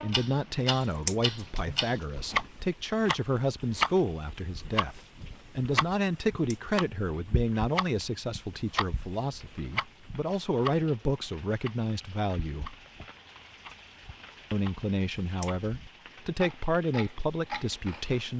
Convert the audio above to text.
And did not Theano, the wife of Pythagoras, take charge of her husband's school after his death? And does not antiquity credit her with being not only a successful teacher of philosophy, but also a writer of books of recognized value? Own inclination, however, to take part in a public disputation